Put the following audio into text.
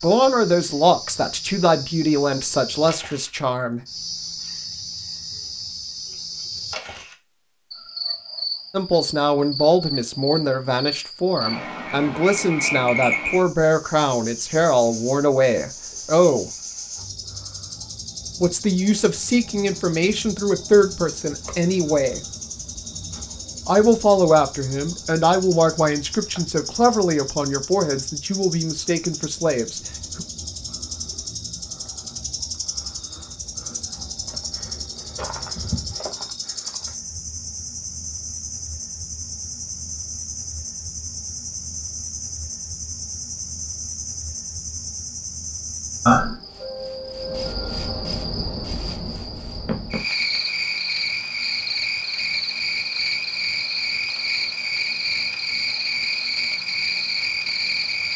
Gone are those locks that to thy beauty lent such lustrous charm. Temples now in baldness mourn their vanished form, and glistens now that poor bare crown, its hair all worn away. Oh, what's the use of seeking information through a third person anyway? I will follow after him, and I will mark my inscription so cleverly upon your foreheads that you will be mistaken for slaves.